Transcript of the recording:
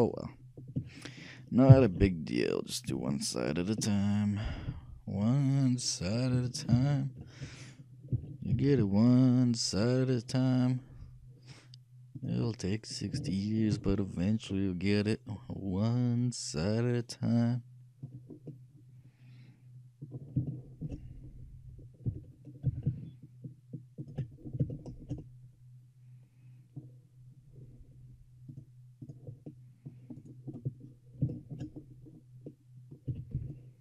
Oh well. Not a big deal. Just do one side at a time. One side at a time. You get it one side at a time. It'll take 60 years, but eventually you'll get it one side at a time.